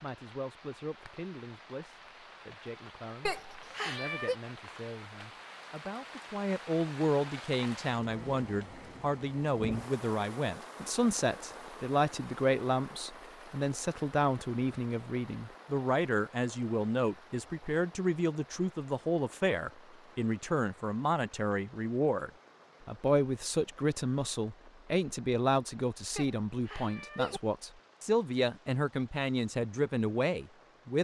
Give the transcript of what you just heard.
Might as well split her up for kindling's bliss, said Jake McLaren. You'll never get men to sail with her. About the quiet old world decaying town I wondered, hardly knowing whither I went. At sunset, they lighted the great lamps, and then settled down to an evening of reading. The writer, as you will note, is prepared to reveal the truth of the whole affair, in return for a monetary reward. A boy with such grit and muscle ain't to be allowed to go to seed on Blue Point, that's what. Sylvia and her companions had driven away,